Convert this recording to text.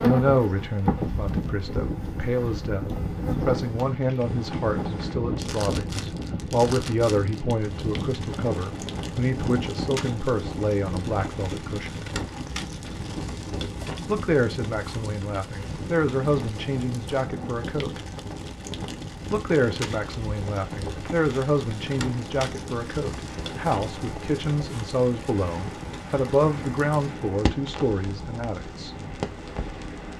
"Oh no," returned Monte Cristo, pale as death, pressing one hand on his heart to still its throbbings, while with the other he pointed to a crystal cover, beneath which a silken purse lay on a black velvet cushion. "Look there," said Maximilian, laughing. "There is her husband changing his jacket for a coat." "Look there," said Maximilian, laughing. "There is her husband changing his jacket for a coat." The house, with kitchens and cellars below, had above the ground floor 2 stories and attics.